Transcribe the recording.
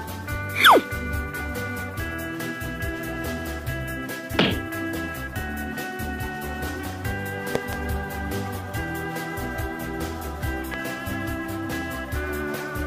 (no speech)